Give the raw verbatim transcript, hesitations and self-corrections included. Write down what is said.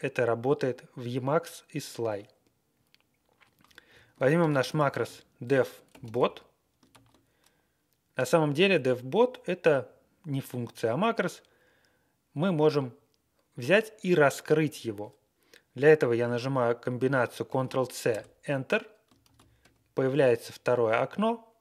Это работает в Emacs и Sly. Возьмем наш макрос devBot. На самом деле devBot это не функция, а макрос. Мы можем взять и раскрыть его. Для этого я нажимаю комбинацию контрол-C, Enter. Появляется второе окно.